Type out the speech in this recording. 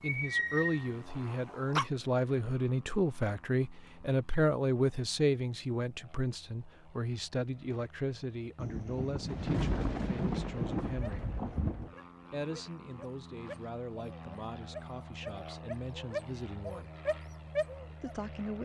In his early youth, he had earned his livelihood in a tool factory, and apparently with his savings he went to Princeton, where he studied electricity under no less a teacher than the famous Joseph Henry. Edison in those days rather liked the modest coffee shops and mentions visiting one.